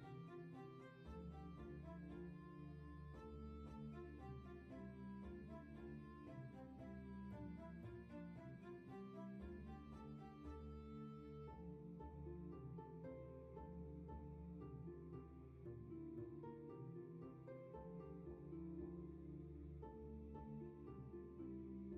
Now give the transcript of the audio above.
(no speech)